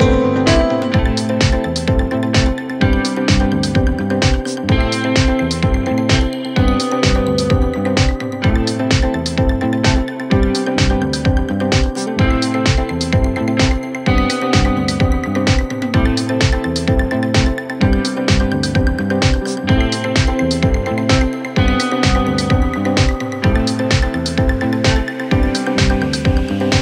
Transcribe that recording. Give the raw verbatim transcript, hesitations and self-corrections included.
(no speech)